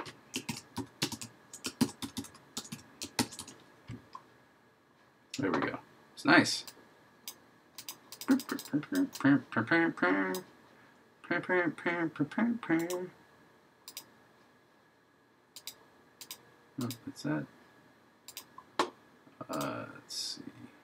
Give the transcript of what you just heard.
There we go. It's nice. Oh, that's that. Let's see.